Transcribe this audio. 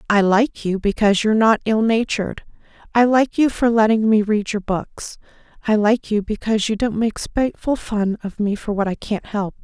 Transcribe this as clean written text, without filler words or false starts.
I like you because you're not ill-natured. I like you for letting me read your books. I like you because you don't make spiteful fun of me for what I can't help.